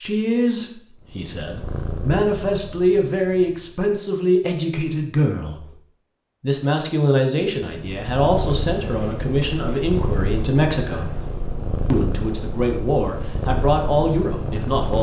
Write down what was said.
"She is," he said, "manifestly a very expensively educated girl." This masculinization idea had also sent her on a commission of inquiry into Mexico, to which the Great War had brought all Europe, if not all